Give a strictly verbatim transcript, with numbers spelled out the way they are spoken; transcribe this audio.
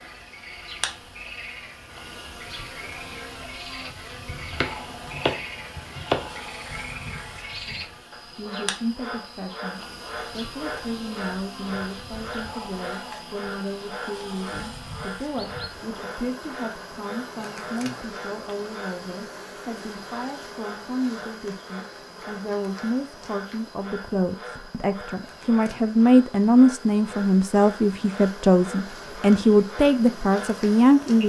With insatisfaction, Ursula closing the house in the responsive to girl when mother was still leaving. The bullet, which appeared to have come from a small pistol or revolver, had been fired from some little distance, and there was no scorching of the clothes. Extra. He might have made an honest name for himself if he had chosen, and he would take the parts of a young English